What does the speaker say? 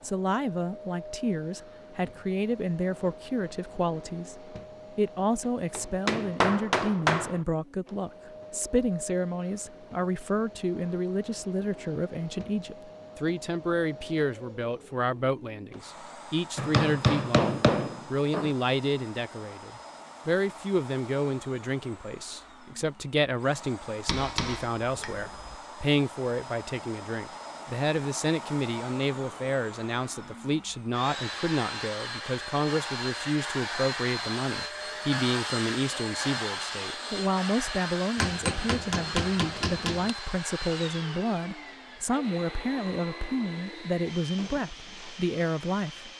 Saliva, like tears, had creative and therefore curative qualities. It also expelled and injured demons and brought good luck. Spitting ceremonies are referred to in the religious literature of ancient Egypt. 3 temporary piers were built for our boat landings, each 300 feet long, brilliantly lighted and decorated. Very few of them go into a drinking place, except to get a resting place not to be found elsewhere, paying for it by taking a drink. The head of the Senate Committee on Naval Affairs announced that the fleet should not and could not go because Congress would refuse to appropriate the money, he being from an eastern seaboard state. But while most Babylonians appear to have believed that the life principle was in blood, some were apparently of opinion that it was in breath, the air of life.